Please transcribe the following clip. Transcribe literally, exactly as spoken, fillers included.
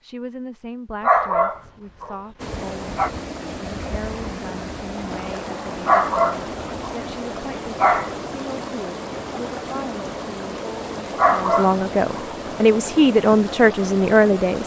She was in the same black dress, with soft folds, and her hair was done the same way as the day before, yet she was quite different. "You know who? It was a father who came in old English times long ago, and it was he that owned the churches in the early days.